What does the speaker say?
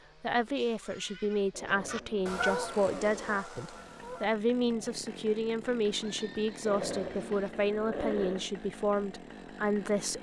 that every effort should be made to ascertain just what did happen, that every means of securing information should be exhausted before a final opinion should be formed, and this